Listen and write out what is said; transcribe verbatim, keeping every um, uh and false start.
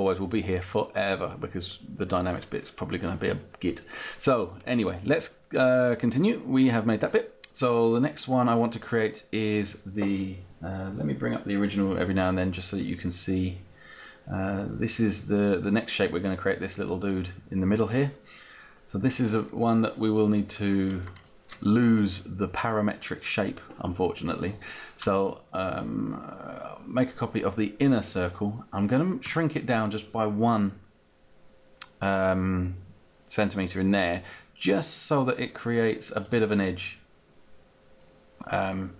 Otherwise we'll be here forever because the dynamics bit's probably going to be a git. So anyway, let's uh, continue. We have made that bit. So the next one I want to create is the, uh, let me bring up the original every now and then just so that you can see. Uh, this is the, the next shape we're going to create, this little dude in the middle here. So this is a, one that we will need to lose the parametric shape, unfortunately. So um, uh, make a copy of the inner circle. I'm going to shrink it down just by one um, centimeter in there, just so that it creates a bit of an edge. Um,